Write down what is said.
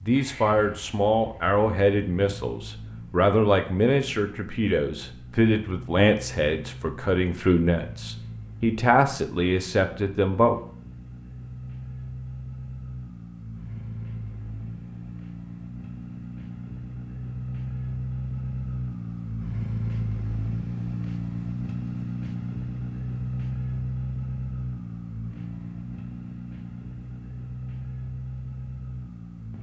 These fired small arrow-headed missiles, rather like miniature torpedoes, fitted with lance heads for cutting through nets. He tacitly accepted them both.